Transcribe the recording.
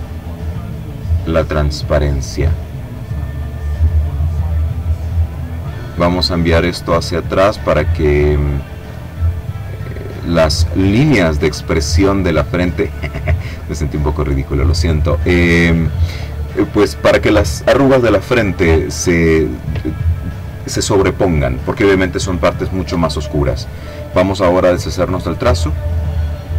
la transparencia. Vamos a enviar esto hacia atrás para que las líneas de expresión de la frente me sentí un poco ridículo, lo siento, pues para que las arrugas de la frente se sobrepongan, porque obviamente son partes mucho más oscuras. Vamos ahora a deshacernos del trazo.